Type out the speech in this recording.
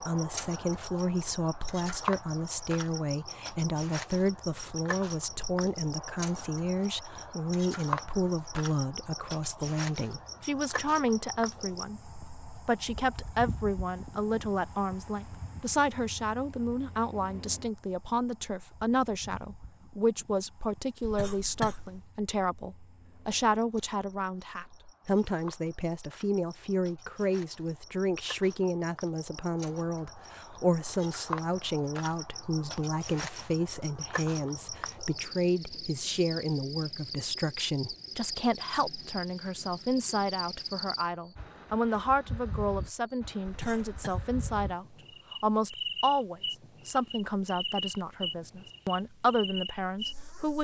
On the second floor he saw plaster on the stairway, and on the third the floor was torn and the concierge lay in a pool of blood across the landing. She was charming to everyone, but she kept everyone a little at arm's length. Beside her shadow the moon outlined distinctly upon the turf another shadow, which was particularly startling and terrible, a shadow which had a round hat. Sometimes they passed a female fury crazed with drink shrieking anathemas upon the world, or some slouching lout whose blackened face and hands betrayed his share in the work of destruction. Just can't help turning herself inside out for her idol. And when the heart of a girl of 17 turns itself inside out, almost always something comes out that is not her business. One other than the parents who would